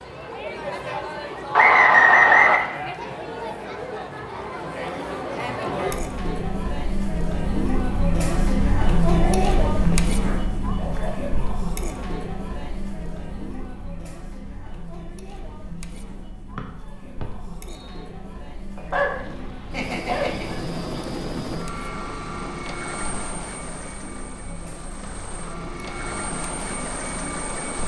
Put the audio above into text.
(no speech)